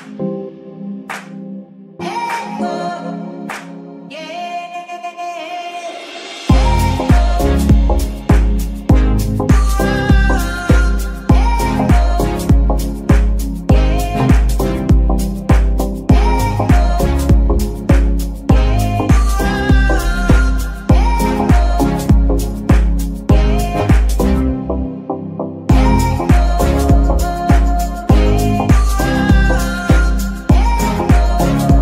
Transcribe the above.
(no speech)